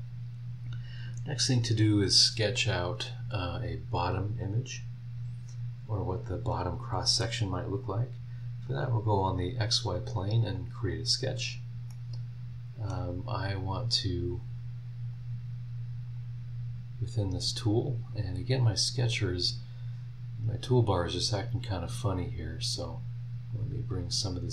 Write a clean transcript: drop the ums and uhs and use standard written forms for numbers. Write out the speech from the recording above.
Next thing to do is sketch out a bottom image, or what the bottom cross section might look like. For that, we'll go on the XY plane and create a sketch. I want to, within this tool, and again my sketchers, my toolbar is just acting kind of funny here, so let me bring some of this